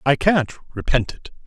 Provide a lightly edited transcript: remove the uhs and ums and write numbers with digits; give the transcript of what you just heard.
I can't repent it.